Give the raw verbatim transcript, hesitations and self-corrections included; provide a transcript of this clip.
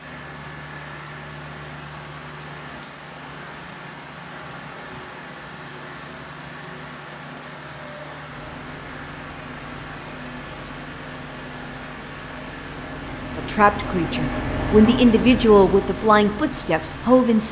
A trapped creature, when the individual with the flying footsteps hove in sight.